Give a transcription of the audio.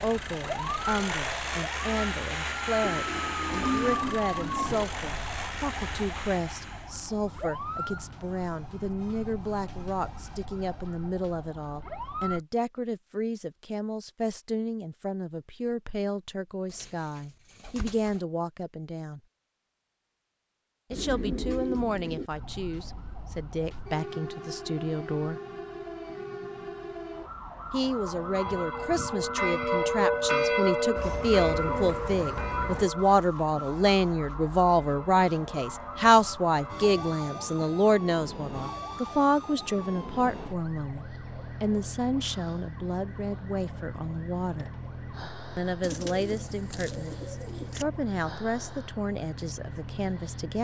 Opal and umber and amber and claret and brick red and sulphur, cockatoo crest, sulphur against brown, with a nigger black rock sticking up in the middle of it all, and a decorative frieze of camels festooning in front of a pure pale turquoise sky. He began to walk up and down. "It shall be 2 in the morning if I choose," said Dick, backing to the studio door. He was a regular Christmas tree of contraptions when he took the field in full fig, with his water bottle, lanyard, revolver, writing case, housewife, gig lamps, and the Lord knows what all. The fog was driven apart for a moment, and the sun shone a blood-red wafer on the water. And of his latest impertinence, Torpenhow thrust the torn edges of the canvas together